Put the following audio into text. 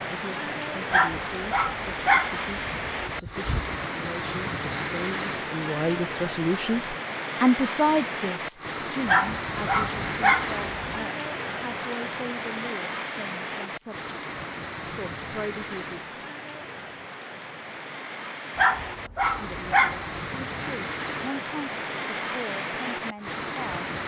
Wildest resolution. And besides this, humans, as we shall see further, have to obey the law of sense and subject. Of course, privacy is one can't suggest all complementary